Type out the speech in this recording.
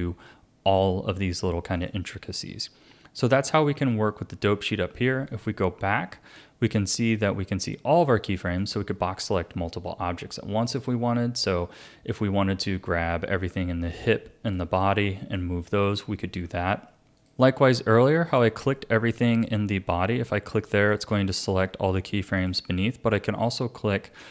all of these little kind of intricacies. So that's how we can work with the dope sheet up here. If we go back, we can see that we can see all of our keyframes, so we could box select multiple objects at once if we wanted. So if we wanted to grab everything in the hip and the body and move those, we could do that. Likewise earlier, how I clicked everything in the body, if I click there, it's going to select all the keyframes beneath, but I can also click